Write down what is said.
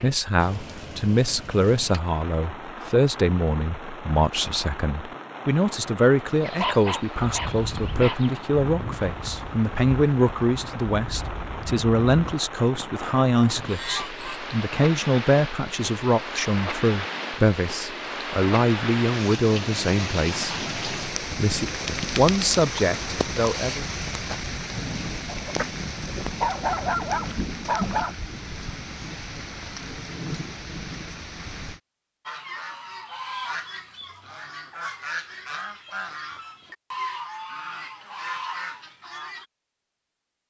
Miss Howe to Miss Clarissa Harlow, Thursday morning, March the 2nd. We noticed a very clear echo as we passed close to a perpendicular rock face. From the Penguin Rookeries to the west, it is a relentless coast with high ice cliffs, and occasional bare patches of rock showing through. Bevis, a lively young widow of the same place. Missy, one subject, though ever...